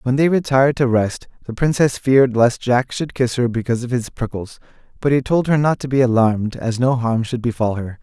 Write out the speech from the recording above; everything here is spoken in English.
When they retired to rest, the princess feared lest Jack should kiss her because of his prickles, but he told her not to be alarmed, as no harm should befall her.